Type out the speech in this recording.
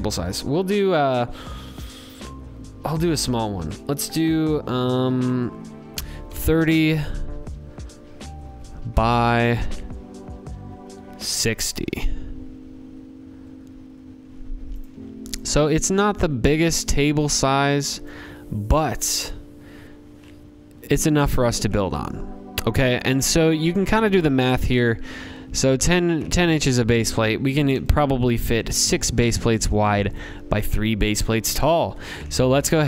size. We'll do I'll do a small one. Let's do 30 by 60. So it's not the biggest table size, but it's enough for us to build on. Okay, and so you can kind of do the math here. So 10 inches of base plate, we can probably fit 6 base plates wide by 3 base plates tall. So let's go ahead.